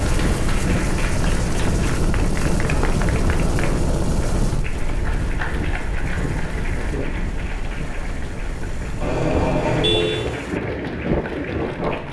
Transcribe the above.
(no speech)